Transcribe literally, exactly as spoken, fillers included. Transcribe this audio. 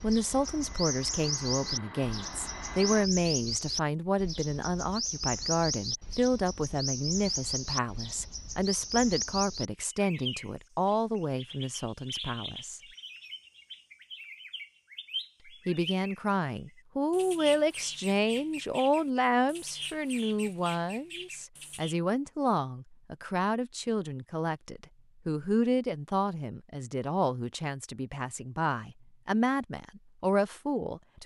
When the Sultan's porters came to open the gates, they were amazed to find what had been an unoccupied garden filled up with a magnificent palace, and a splendid carpet extending to it all the way from the Sultan's palace. He began crying, "Who will exchange old lamps for new ones?" As he went along, a crowd of children collected, who hooted and thought him, as did all who chanced to be passing by, a madman or a fool